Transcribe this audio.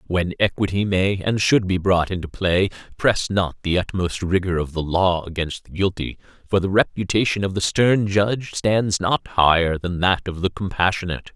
When equity may and should be brought into play, press not the utmost rigor of the law against the guilty, for the reputation of the stern judge stands not higher than that of the compassionate.